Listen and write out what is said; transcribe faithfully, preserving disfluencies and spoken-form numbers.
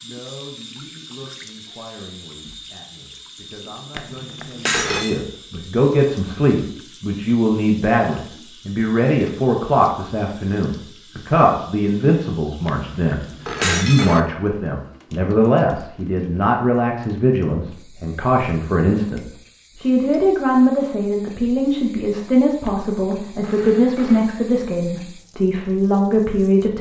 No, you look inquiringly at me because I'm not going to tell you what it is, but go get some sleep, which you will need badly, and be ready at four o'clock this afternoon, because the Invincibles march then, and you march with them. Nevertheless, he did not relax his vigilance and caution for an instant. She had heard her grandmother say that the peeling should be as thin as possible, as the goodness was next to the skin, to for a longer period of time.